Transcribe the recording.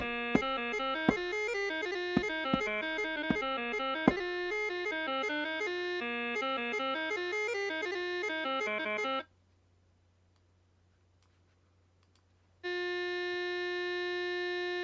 (no speech)